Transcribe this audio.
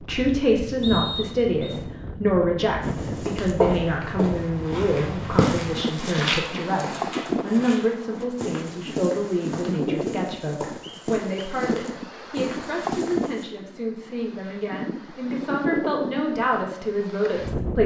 True taste is not fastidious, nor rejects, because they may not come within the rule of composition here and picturesque, unnumbered simple scenes which fill the leaves of nature's sketchbook. When they parted, he expressed his intention of soon seeing them again, and Cassandra felt no doubt as to his motives.